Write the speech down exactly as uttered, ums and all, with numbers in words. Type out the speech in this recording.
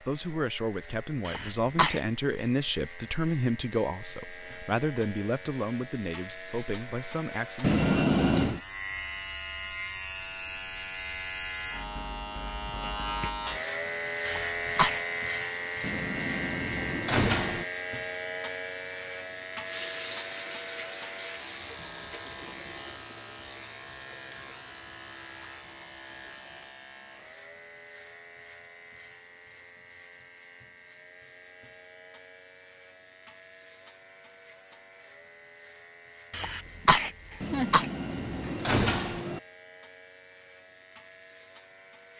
Those who were ashore with Captain White, resolving to enter in this ship, determined him to go also, rather than be left alone with the natives, hoping, by some accident...